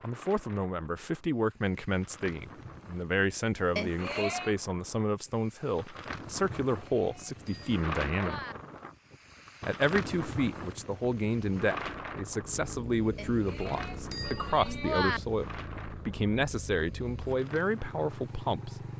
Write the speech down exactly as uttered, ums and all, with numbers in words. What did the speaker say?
On the fourth of November, fifty workmen commenced digging. In the very center of the enclosed space on the summit of Stones Hill, a circular hole sixty feet in diameter. At every two feet which the hole gained in depth, they successively withdrew the blocks, across the outer soil. It became necessary to employ very powerful pumps,